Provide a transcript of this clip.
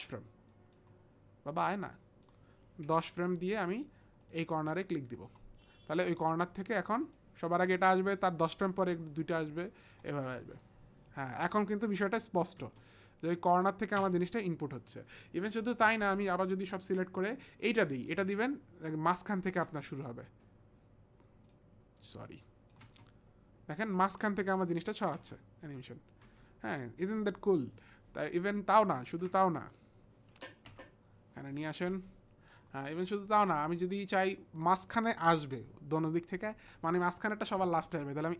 Frame বা by না 10 frame দিয়ে আমি এই কর্নারে ক্লিক দিব, তাহলে ওই কর্নার থেকে এখন সবার আগে এটা আসবে, তার 10 ফ্রেম পরে দুইটা আসবে, এভাবে আসবে। হ্যাঁ, এখন কিন্তু বিষয়টা স্পষ্ট যে ওই কর্নার থেকে আমার জিনিসটা ইনপুট হচ্ছে। ইভেন শুধু তাই না, আমি আবার যদি সব সিলেক্ট করে এইটা দিই, এটা দিবেন মাঝখান থেকে আপনার শুরু হবে, সরি দেখেন মাঝখান থেকে আমার জিনিসটা ছড়াচ্ছে অ্যানিমেশন। হ্যাঁ, ইজন্ট দ্যাট কুল? তাই ইভেন তাও না, শুধু তাও না, এখানে নিয়ে আসেন। হ্যাঁ, ইভেন শুধু তাও না, আমি যদি চাই মাঝখানে আসবে দোনো দিক থেকে, মানে মাঝখানেটা সবার লাস্টে আসবে, তাহলে আমি